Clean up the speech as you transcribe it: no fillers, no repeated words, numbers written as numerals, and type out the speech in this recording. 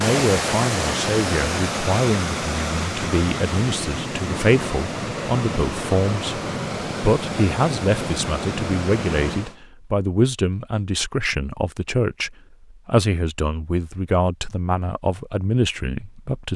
nowhere find our Saviour requiring the communion to be administered to the faithful under both forms, but he has left this matter to be regulated by the wisdom and discretion of the Church, as he has done with regard to the manner of administering baptism.